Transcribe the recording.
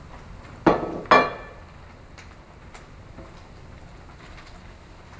(no speech)